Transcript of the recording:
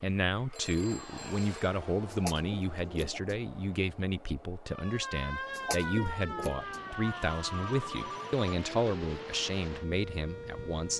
And now, too, when you've got a hold of the money you had yesterday, you gave many people to understand that you had bought 3,000 with you. Feeling intolerably ashamed made him, at once,